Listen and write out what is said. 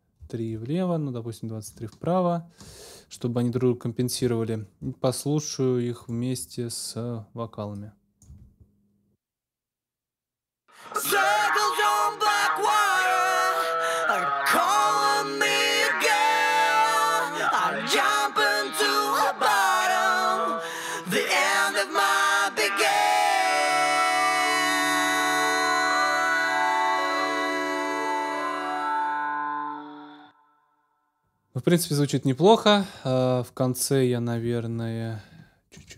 3 влево, ну, допустим, 23 вправо, чтобы они друг друга компенсировали. Послушаю их вместе с вокалами. В принципе, звучит неплохо. В конце я, наверное, чуть-чуть